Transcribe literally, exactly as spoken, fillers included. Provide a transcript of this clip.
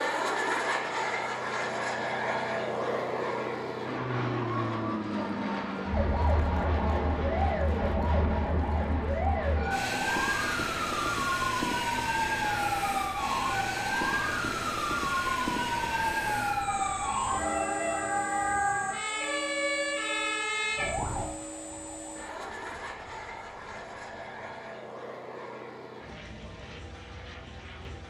(no speech)